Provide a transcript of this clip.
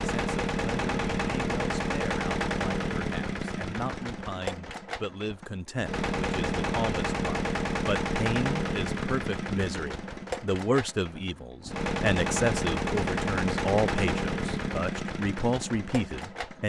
and not repine, but live content, which is the calmest part. But pain is perfect misery, the worst of evils, and excessive overturns all patience, touched, repulse repeated,